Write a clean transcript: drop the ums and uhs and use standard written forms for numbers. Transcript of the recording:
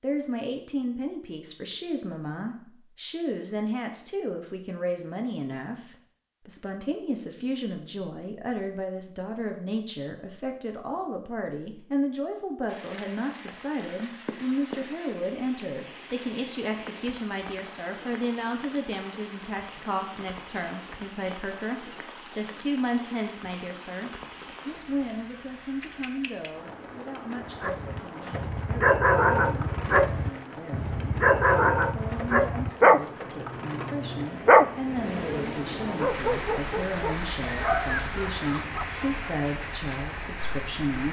There's my 18-penny piece for shoes, mamma. Shoes and hats, too, if we can raise money enough." The spontaneous effusion of joy uttered by this daughter of nature affected all the party, and the joyful bustle had not subsided when Mr. Harewood entered. "They can issue execution, my dear sir, for the amount of the damages and tax costs next term," replied Parker. "Just 2 months hence, my dear sir." Miss Wynn is accustomed to come and go without much desultory meaning, but it would be embarrassing, sent her alone downstairs to take some refreshment, and then laid a few shillingfuls as her own share of the contribution, besides Charles' subscription and